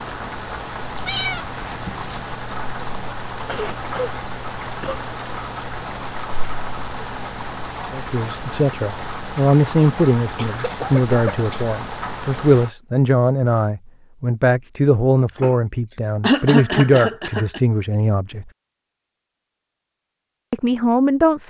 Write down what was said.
etc. are on the same footing with me in regard to its water. First Willis, then John, and I went back to the hole in the floor and peeped down, but it was too dark to distinguish any object. Take me home and don't